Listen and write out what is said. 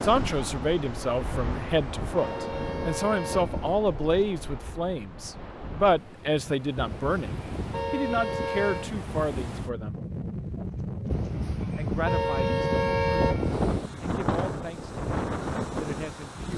Sancho surveyed himself from head to foot, and saw himself all ablaze with flames. But, as they did not burn him, he did not care 2 farthings for them, and gratified his noble heart, and give all thanks to him that it has been pure.